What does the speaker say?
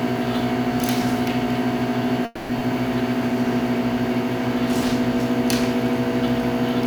(no speech)